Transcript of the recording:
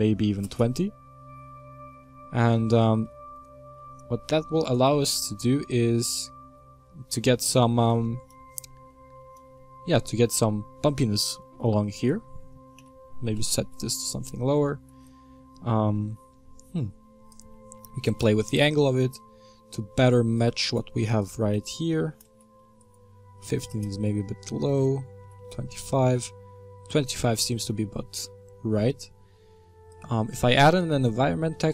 maybe even 20. And what that will allow us to do is to get some bumpiness along here. Maybe set this to something lower. We can play with the angle of it to better match what we have right here. 15 is maybe a bit low. 25 seems to be about right. If I add in an environment